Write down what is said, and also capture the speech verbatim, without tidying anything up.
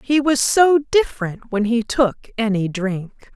He was so different when he took any drink.